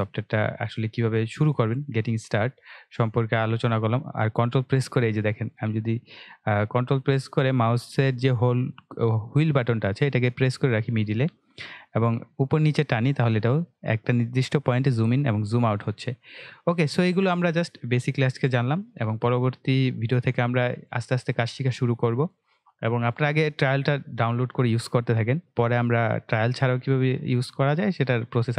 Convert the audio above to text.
সফটওয়্যারটা আসলে কিভাবে শুরু করবেন, গেটিং স্টার্ট সম্পর্কে আলোচনা করলাম। আর কন্ট্রোল প্রেস করে এই যে দেখেন, আমি যদি কন্ট্রোল প্রেস করে মাউসের যে হুইল বাটনটা আছে এটাকে প্রেস করে রাখি মিডিলে এবং উপর নিচে টানি, তাহলে এটাও একটা নির্দিষ্ট পয়েন্টে জুম ইন এবং জুম আউট হচ্ছে। ওকে, সো এইগুলো আমরা জাস্ট বেসিকলি আজকে জানলাম এবং পরবর্তী ভিডিও থেকে আমরা আস্তে আস্তে কাজ শেখা শুরু করব এবং আপনারা আগে ট্রায়ালটা ডাউনলোড করে ইউজ করতে থাকেন, পরে আমরা ট্রায়াল ছাড়াও কীভাবে ইউজ করা যায় সেটার প্রসেস